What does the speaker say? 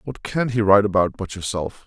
What can't he write about but yourself?